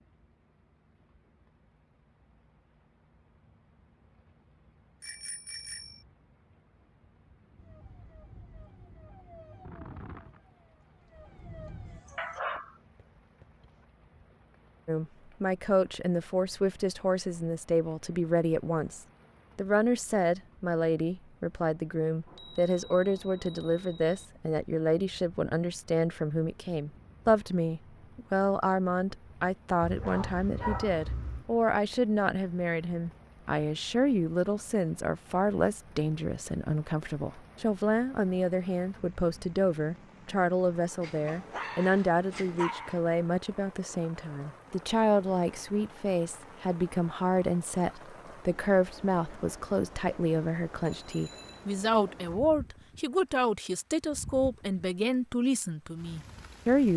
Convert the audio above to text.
My coach and the 4 swiftest horses in the stable to be ready at once. The runner said, my lady, replied the groom, that his orders were to deliver this, and that your ladyship would understand from whom it came. Loved me. Well, Armand, I thought at one time that he did, or I should not have married him. I assure you little sins are far less dangerous and uncomfortable. Chauvelin, on the other hand, would post to Dover, charter a vessel there, and undoubtedly reached Calais much about the same time. The childlike sweet face had become hard and set. The curved mouth was closed tightly over her clenched teeth. Without a word, he got out his stethoscope and began to listen to me. Sure you